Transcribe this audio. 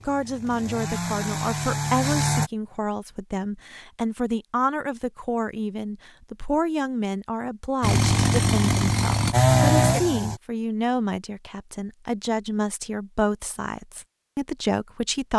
guards of Monjor the Cardinal are forever seeking quarrels with them, and for the honor of the corps even, the poor young men are obliged to defend themselves. Let us see, for you know, my dear captain, a judge must hear both sides. At the joke, which he thought